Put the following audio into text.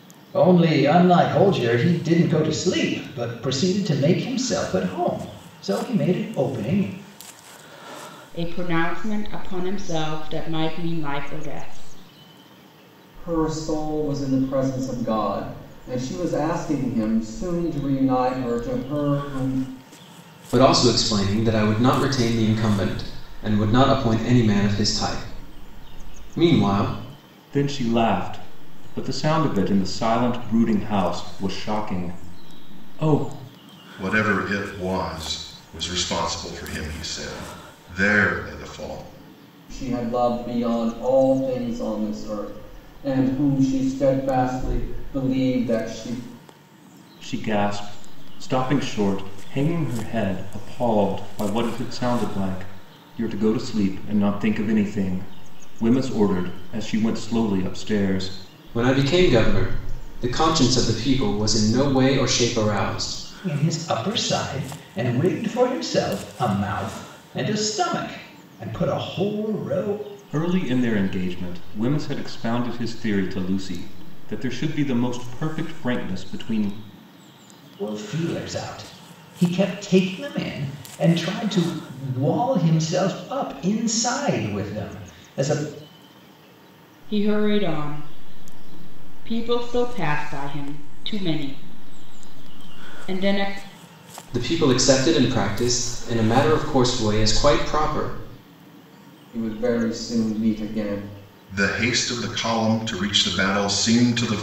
Only, unlike Holger, he didn't go to sleep, but proceeded to make himself at home. So he made an opening. A pronouncement upon himself that might mean life or death. Her soul was in the presence of God, and she was asking him soon to reunite her to her but also explaining that I would not retain the incumbent, and would not appoint any man of his type. Meanwhile... Then she laughed, but the sound of it in the silent, brooding house was shocking. Oh! Whatever it was responsible for him, he said. There lay the fault. She had loved beyond all things on this earth, and whom she steadfastly believed that She gasped, stopping short, hanging her head, appalled by what it had sounded like. You're to go to sleep and not think of anything, Wemyss ordered as she went slowly upstairs. When I became governor, the conscience of the people was in no way or shape aroused. In his upper side, and rigged for himself a mouth and a stomach, and put a whole row. Early in their engagement, Wemyss had expounded his theory to Lucy, that there should be the most perfect frankness between feelers out. He kept taking them in and tried to wall himself up inside with them, He hurried on. People still passed by him, too many. And then the people accepted and practiced in a matter-of-course way as quite proper. He would very soon meet again. The haste of the column to reach the battle seemed to the